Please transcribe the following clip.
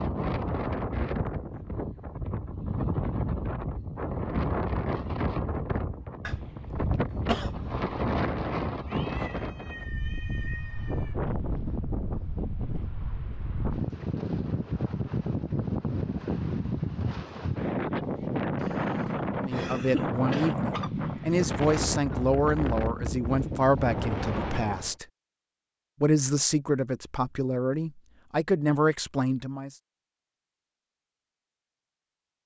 Me of it one evening, and his voice sank lower and lower as he went far back into the past. What is the secret of its popularity? I could never explain to myself.